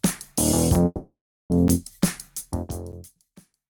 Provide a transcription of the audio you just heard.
(no speech)